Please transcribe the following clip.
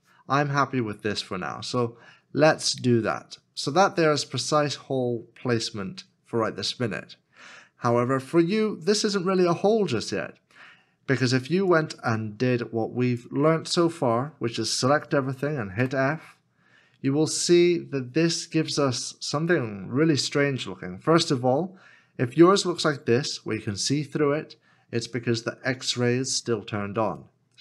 I'm happy with this for now. So let's do that. So that there is precise hole placement for right this minute. However, for you, this isn't really a hole just yet. Because if you went and did what we've learned so far, which is select everything and hit F, you will see that this gives us something really strange looking. First of all, if yours looks like this, we can see through it, it's because the X-ray is still turned on.